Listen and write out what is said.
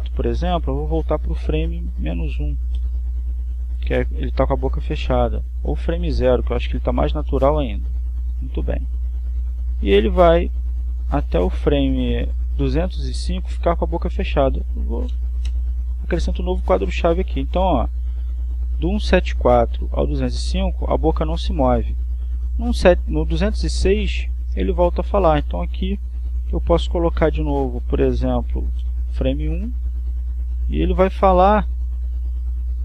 por exemplo, eu vou voltar para o frame -1, que ele está com a boca fechada, ou frame 0, que eu acho que ele está mais natural ainda. Muito bem. E ele vai até o frame 205 ficar com a boca fechada. Eu vou acrescentar um novo quadro-chave aqui. Então, ó, do 174 ao 205 a boca não se move. No 206 ele volta a falar. Então aqui eu posso colocar de novo, por exemplo, frame 1, e ele vai falar